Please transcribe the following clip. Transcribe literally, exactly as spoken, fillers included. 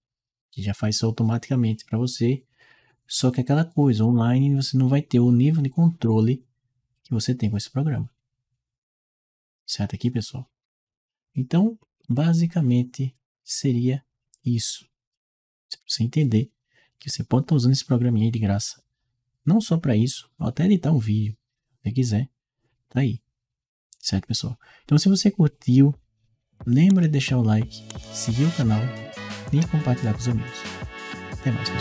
que já faz isso automaticamente para você. Só que aquela coisa, online você não vai ter o nível de controle que você tem com esse programa. Certo aqui, pessoal? Então, basicamente, seria isso. Pra você entender que você pode estar usando esse programinha aí de graça. Não só para isso, até editar um vídeo, se você quiser. Tá aí. Certo, pessoal? Então, se você curtiu, lembra de deixar o like, seguir o canal e compartilhar com os amigos. Até mais, pessoal.